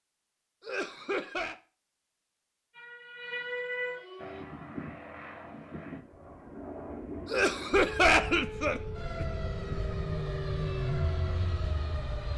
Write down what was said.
(no speech)